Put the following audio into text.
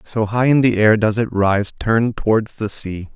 So high in the air does it rise, turned towards the sea.